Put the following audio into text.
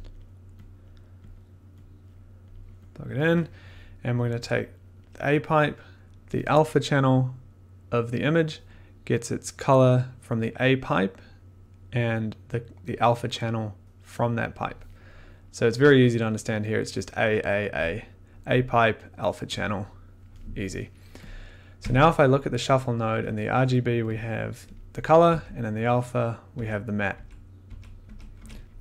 Plug it in, and we're going to take the A pipe, the alpha channel of the image gets its color from the A pipe and the alpha channel from that pipe. So it's very easy to understand here. It's just A pipe, alpha channel, easy. So now if I look at the shuffle node, in the RGB we have the color, and in the alpha we have the matte.